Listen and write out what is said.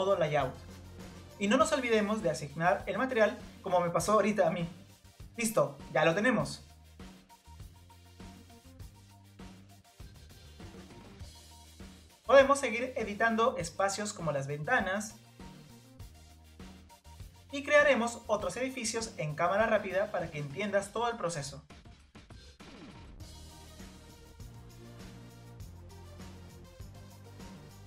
modo layout. Y no nos olvidemos de asignar el material como me pasó ahorita a mí. Listo, ya lo tenemos. Podemos seguir editando espacios como las ventanas y crearemos otros edificios en cámara rápida para que entiendas todo el proceso.